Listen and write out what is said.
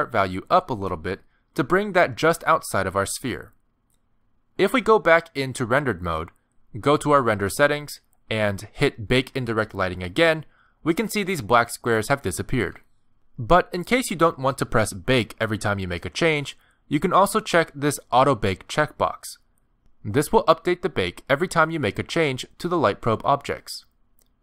value up a little bit to bring that just outside of our sphere. If we go back into rendered mode, go to our render settings, and hit bake indirect lighting again, we can see these black squares have disappeared. But in case you don't want to press bake every time you make a change, you can also check this auto bake checkbox. This will update the bake every time you make a change to the light probe objects.